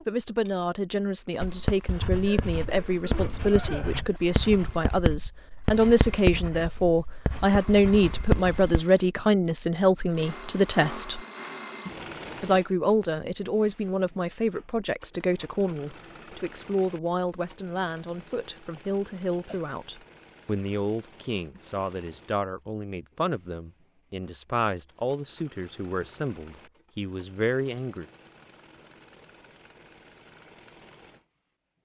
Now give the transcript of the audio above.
But Mr. Bernard had generously undertaken to relieve me of every responsibility which could be assumed by others, and on this occasion, therefore, I had no need to put my brother's ready kindness in helping me to the test. As I grew older, it had always been one of my favourite projects to go to Cornwall, to explore the wild western land on foot from hill to hill throughout. When the old king saw that his daughter only made fun of them, and despised all the suitors who were assembled, he was very angry.